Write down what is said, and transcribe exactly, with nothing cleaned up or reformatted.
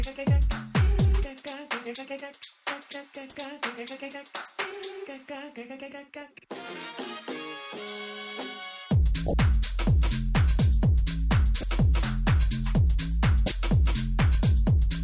(no speech)